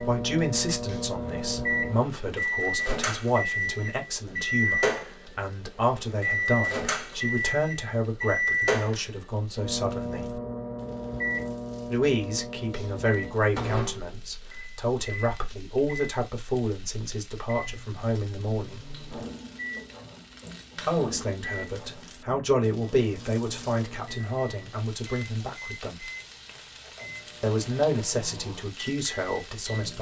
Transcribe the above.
By due insistence on this, Mumford of course put his wife into an excellent humour, and, after they had dined, she returned to her regret that the girl should have gone so suddenly. Louise, keeping a very grave countenance, told him rapidly all that had befallen since his departure from home in the morning. "Oh!" exclaimed Herbert, "how jolly it will be if they were to find Captain Harding, and were to bring him back with them!" There was no necessity to accuse her of dishonest